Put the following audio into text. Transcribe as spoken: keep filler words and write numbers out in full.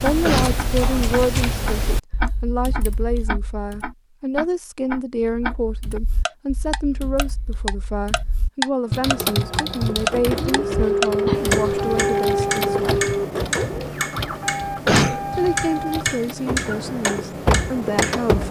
Then the lights building wood and split it, and lighted a blazing fire. And others skinned the deer and quartered them, and set them to roast before the fire. And while the venison was cooking, they bathed in the snow torrent and washed away the dust and sweat. Till they came to the place in person was, and there Harold